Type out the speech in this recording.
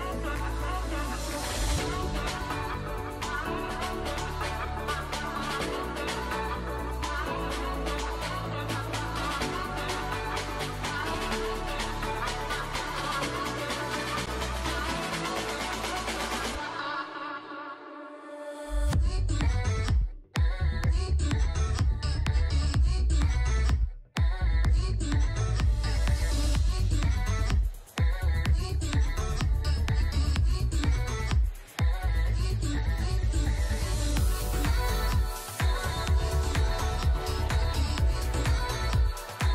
(no speech)